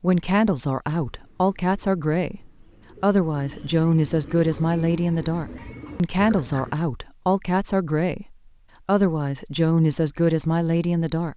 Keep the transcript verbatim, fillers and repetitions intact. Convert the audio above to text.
When candles are out, all cats are gray. Otherwise, Joan is as good as my lady in the dark. When candles are out, all cats are gray. Otherwise, Joan is as good as my lady in the dark.